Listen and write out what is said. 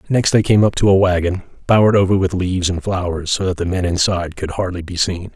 Next I came up to a wagon, bowered over with leaves and flowers so that the men inside could hardly be seen.